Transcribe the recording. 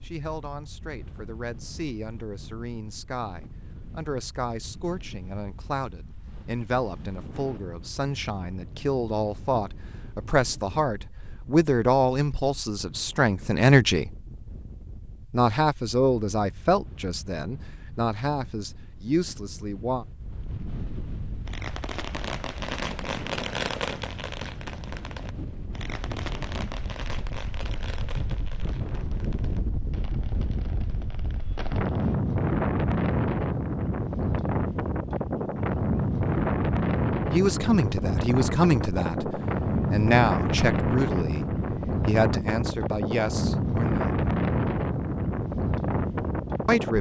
She held on straight for the Red Sea under a serene sky, under a sky scorching and unclouded, enveloped in a fulgor of sunshine that killed all thought, oppressed the heart, withered all impulses of strength and energy. Not half as old as I felt just then, not half as uselessly wise. He was coming to that, he was coming to that. And now, checked brutally, he had to answer by yes or no. Quite